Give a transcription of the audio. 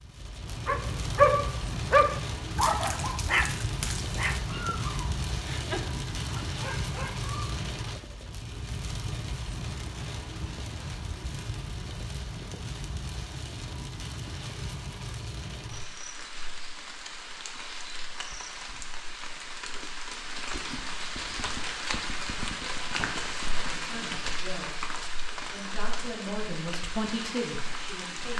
Dr. Morgan was 22. She was 8.